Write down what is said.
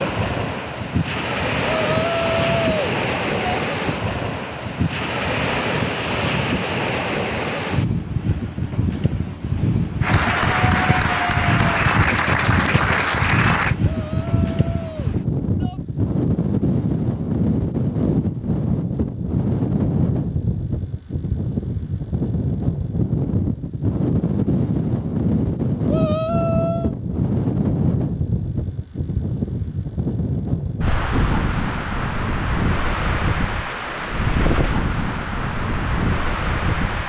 (no speech)